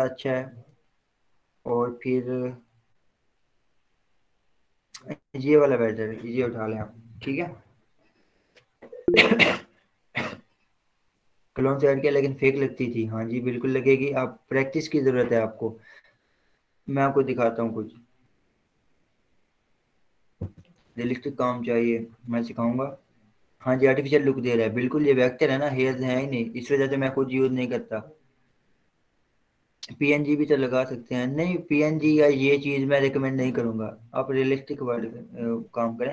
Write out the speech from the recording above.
सच है। और फिर ये वाला वेदर ये उठा लें आप, ठीक है। क्लोन से ऐड किया लेकिन फेक लगती थी। हाँ जी बिल्कुल लगेगी, आप प्रैक्टिस की ज़रूरत है आपको। मैं आपको दिखाता हूँ कुछ। रियलिस्टिक काम चाहिए, मैं सिखाऊंगा। हाँ जी आर्टिफिशियल लुक दे रहा है, बिल्कुल ये वेक्टर है ना, हेयर्स है ही नहीं, इस वजह से मैं खुद यूज़ नहीं करता। पीएनजी भी तो लगा सकते हैं। नहीं पीएनजी या ये चीज़ मैं रिकमेंड नहीं करूँगा, आप रियलिस्टिक वर्ड काम करें।